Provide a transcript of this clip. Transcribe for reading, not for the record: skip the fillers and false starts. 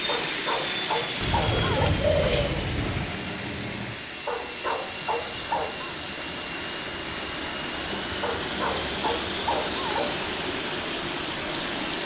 (no speech)